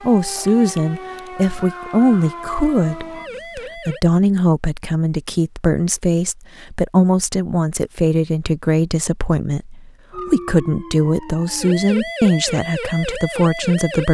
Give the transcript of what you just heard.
Oh, Susan, if we only could. A dawning hope had come into Keith Burton's face, but almost at once it faded into gray disappointment. We couldn't do it, though, Susan. Change that had come to the fortunes of the